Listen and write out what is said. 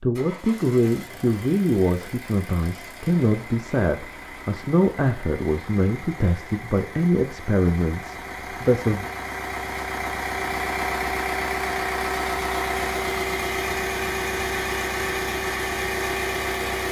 To what degree he really was hypnotized cannot be said, as no effort was made to test it by any experiments.